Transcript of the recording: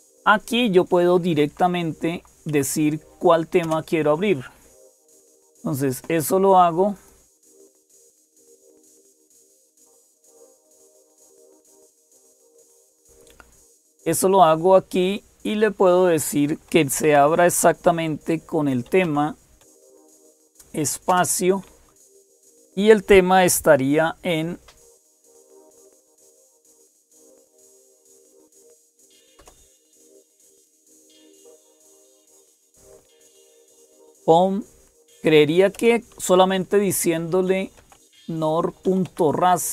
Aquí yo puedo directamente decir cuál tema quiero abrir. Entonces eso lo hago aquí y le puedo decir que se abra exactamente con el tema espacio y el tema estaría en home. Creería que solamente diciéndole nor.raci